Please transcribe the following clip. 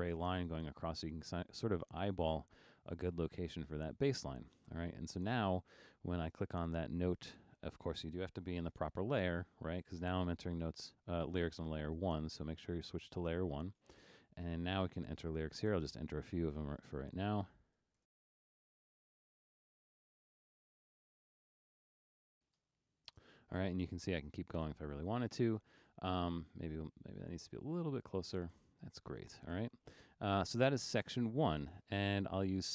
gray line going across, so you can sort of eyeball a good location for that baseline. All right, and so now when I click on that note, of course you do have to be in the proper layer, right? Because now I'm entering notes, lyrics on layer 1, so make sure you switch to layer 1. And now we can enter lyrics here. I'll just enter a few of them for right now. All right, and you can see I can keep going if I really wanted to. Maybe that needs to be a little bit closer. That's great, all right? So that is section 1, and I'll use